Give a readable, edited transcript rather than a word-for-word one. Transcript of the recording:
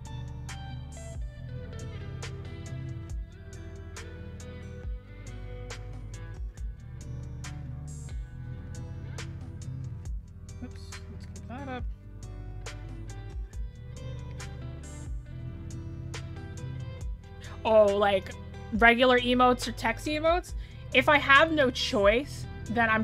Oops, let's get that up. Oh, like regular emotes or text emotes? If I have no choice, then I'm